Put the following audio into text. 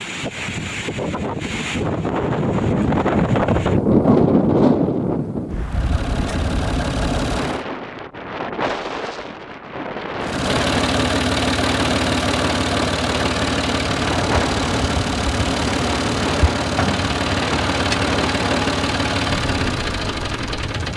(no speech)